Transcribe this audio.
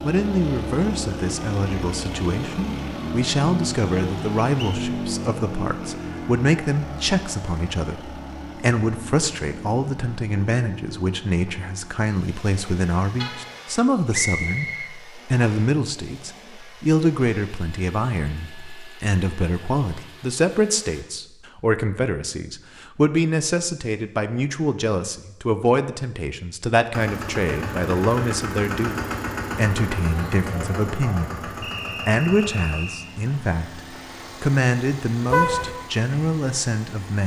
But in the reverse of this eligible situation, we shall discover that the rivalships of the parts would make them checks upon each other, and would frustrate all the tempting advantages which nature has kindly placed within our reach. Some of the southern and of the middle states yield a greater plenty of iron, and of better quality. The separate states, or confederacies, would be necessitated by mutual jealousy to avoid the temptations to that kind of trade by the lowness of their due, and to tame a difference of opinion, and which has, in fact, commanded the most general assent of men.